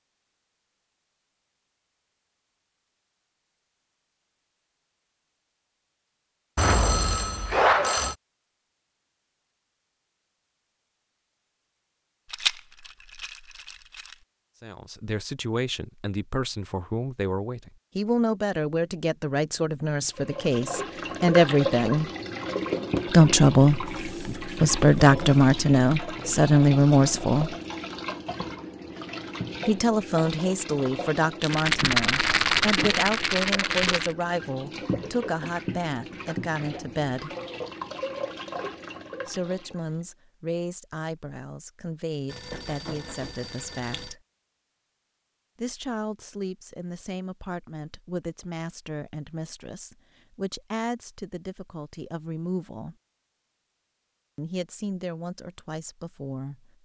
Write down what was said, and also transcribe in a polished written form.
Their situation, and the person for whom they were waiting. He will know better where to get the right sort of nurse for the case, and everything. "Don't trouble," whispered Dr. Martineau, suddenly remorseful. He telephoned hastily for Dr. Martineau, and without waiting for his arrival, took a hot bath and got into bed. Sir Richmond's raised eyebrows conveyed that he accepted this fact. This child sleeps in the same apartment with its master and mistress, which adds to the difficulty of removal. He had seen there once or twice before,